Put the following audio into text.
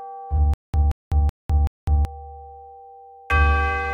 (no speech)